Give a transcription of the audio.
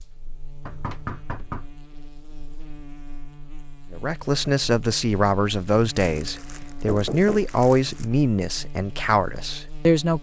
In the recklessness of the sea robbers of those days, there was nearly always meanness and cowardice. There's no